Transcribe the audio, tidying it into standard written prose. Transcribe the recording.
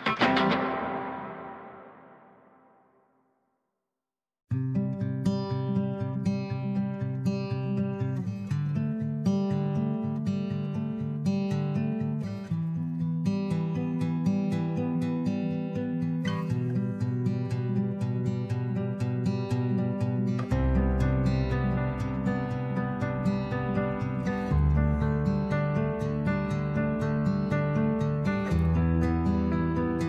(no speech)